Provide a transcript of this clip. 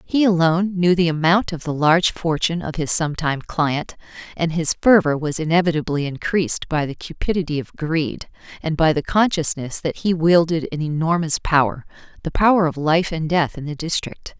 He alone knew the amount of the large fortune of his sometime client, and his fervor was inevitably increased by the cupidity of greed, and by the consciousness that he wielded an enormous power, the power of life and death in the district.